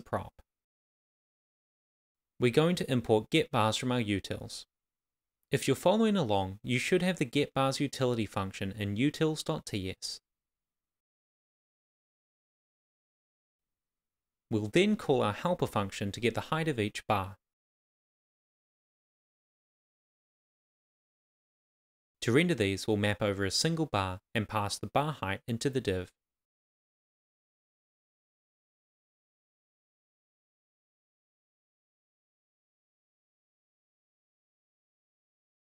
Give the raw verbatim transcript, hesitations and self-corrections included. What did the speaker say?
prop. We're going to import getBars from our utils. If you're following along, you should have the getBars utility function in utils dot t s. We'll then call our helper function to get the height of each bar. To render these, we'll map over a single bar and pass the bar height into the div.